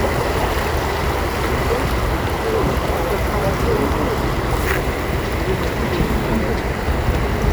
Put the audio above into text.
(no speech)